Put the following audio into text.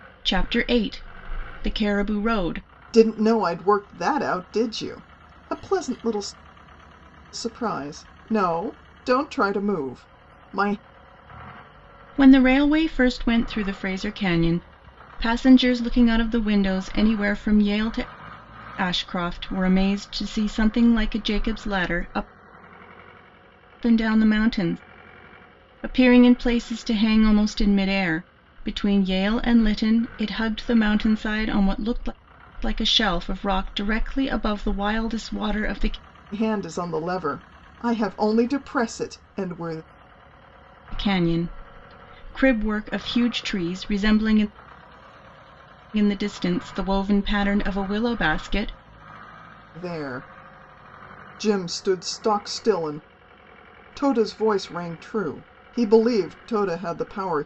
Chapter 8. The Cariboo Road. Didn't know I'd worked that out, did you? A pleasant little surprise. No, don't try to move. When the railway first went through the Fraser Canyon, passengers looking out of the windows anywhere from Yale to Ashcroft were amazed to see something like a Jacob's ladder up and down the mountains, appearing in places to hang almost in mid-air. Between Yale and Lytton, it hugged the mountainside on what looked like a shelf of rock directly above the wildest water of the hand is on the lever. I have only to press it, and we're the canyon. Crib work of huge trees, resembling in the distance the woven pattern of a willow basket. There. Jim stood stock still, and Toda's voice rang true. He believed Toda had the power